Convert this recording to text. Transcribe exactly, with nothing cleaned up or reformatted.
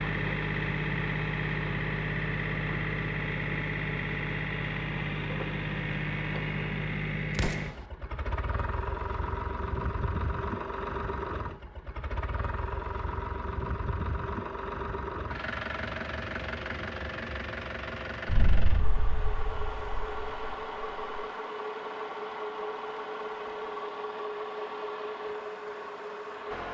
(no speech)